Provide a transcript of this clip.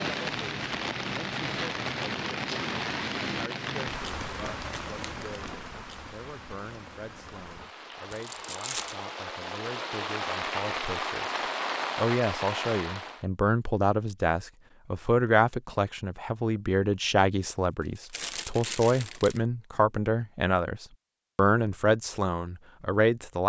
There were Byrne and Fred Sloan, arrayed to the last shot like the lurid figures on college posters. "Oh yes, I'll show you," and Byrne pulled out of his desk a photographic collection of heavily bearded, shaggy celebrities: Tolstoy, Whitman, Carpenter, and others. Byrne and Fred Sloan, arrayed to the